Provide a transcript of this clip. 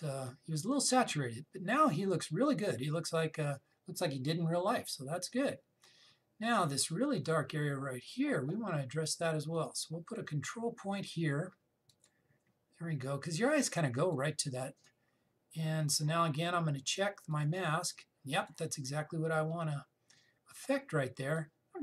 he was a little saturated, but now he looks really good. He looks like he did in real life, so that's good. Now this really dark area right here, we want to address that as well. So we'll put a control point here. There we go, because your eyes kind of go right to that. And so now again, I'm going to check my mask. Yep, that's exactly what I want to affect right there.